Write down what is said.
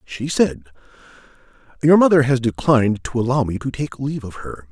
She said, "Your mother has declined to allow me to take leave of her.